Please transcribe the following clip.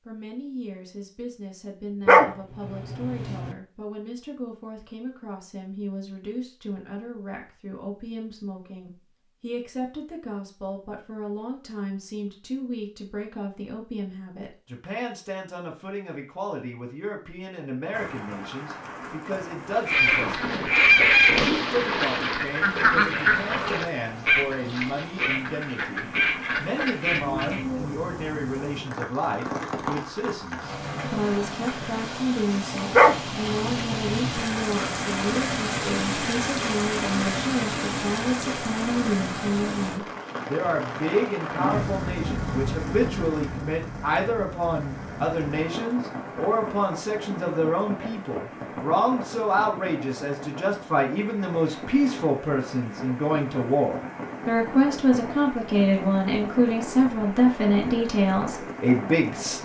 For many years his business had been that of a public storyteller, but when Mr. Goforth came across him, he was reduced to an utter wreck through opium smoking. He accepted the gospel, but for a long time seemed too weak to break off the opium habit. Japan stands on a footing of equality with European and American nations because it does possess it. This difficulty came because of Japan's demand for a money indemnity. Many of them are, in the ordinary relations of life, good citizens. But I was kept back from doing so. I now had a week in New York, the little sister, piece of land, and my chance to travel to Canada. There are big and powerful nations which habitually commit either upon other nations or upon sections of their own people wrongs so outrageous as to justify even the most peaceful persons in going to war. The request was a complicated one, including several definite details. A big